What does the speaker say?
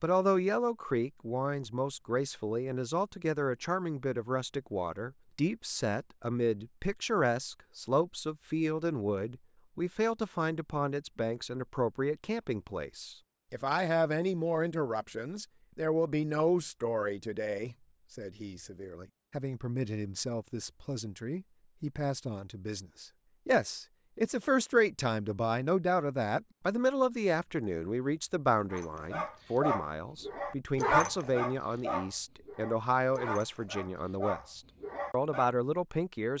But although Yellow Creek winds most gracefully and is altogether a charming bit of rustic water, deep set amid picturesque slopes of field and wood, we fail to find upon its banks an appropriate camping place. "If I have any more interruptions, there will be no story today," said he severely. Having permitted himself this pleasantry, he passed on to business. "Yes, it's a first-rate time to buy, no doubt of that." By the middle of the afternoon we reached the boundary line, 40 miles, between Pennsylvania on the east and Ohio and West Virginia on the west. We told about our little pink ears